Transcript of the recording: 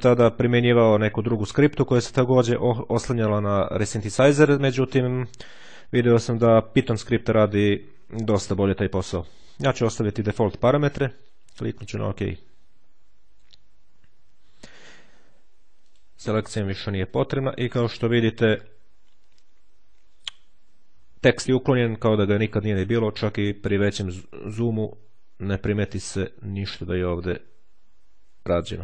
tada primjenjivao neku drugu skriptu koja se također oslanjala na resynthesizer, međutim vidio sam da Python skript radi dosta bolje taj posao. Ja ću ostaviti default parametre, kliknut ću na OK. Selekcija više nije potrebna i kao što vidite tekst je uklonjen kao da ga nikad nije bilo, čak i pri većem zoomu ne primeti se ništa da je ovdje rađeno.